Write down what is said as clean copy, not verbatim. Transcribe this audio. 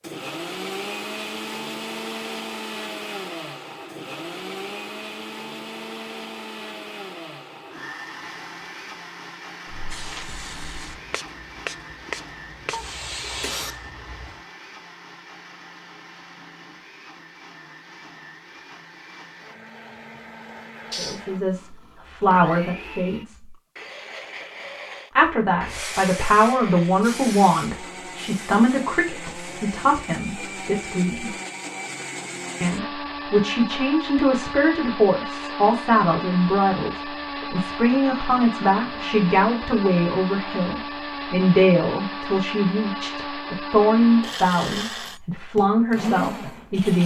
This is this flower that fades. After that, by the power of the wonderful wand, she summoned a cricket and taught him this greeting, and which she changed into a spirited horse, all saddled and bridled, and springing upon its back, she galloped away over hill and dale till she reached the thorny valley and flung herself into the